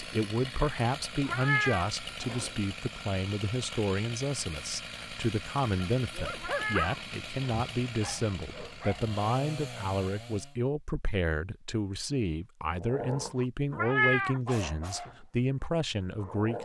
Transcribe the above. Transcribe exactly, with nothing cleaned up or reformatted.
it would perhaps be unjust to dispute the claim of the historian Zosimus to the common benefit, yet it cannot be dissembled that the mind of Alaric was ill prepared to receive, either in sleeping or waking visions, the impression of Greek